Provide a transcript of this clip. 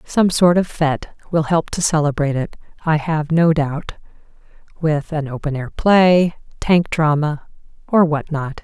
Some sort of fete will help to celebrate it, I have no doubt, with an open-air play, tank drama, or whatnot.